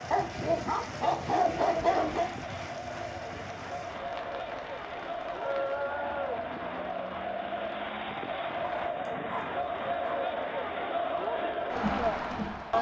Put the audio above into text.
(no speech)